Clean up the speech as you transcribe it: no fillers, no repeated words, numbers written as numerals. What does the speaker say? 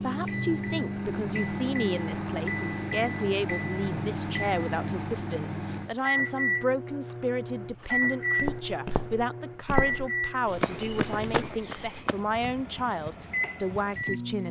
Perhaps you think because you see me in this place and scarcely able to leave this chair without assistance, that I am some broken-spirited, dependent creature, without the courage or power to do what I may think best for my own child. Waged his chin